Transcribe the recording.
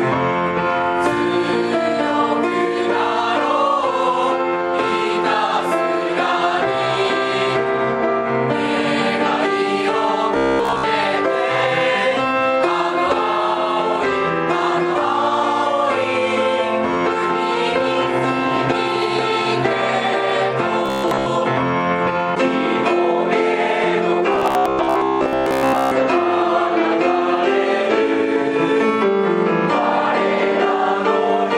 (no speech)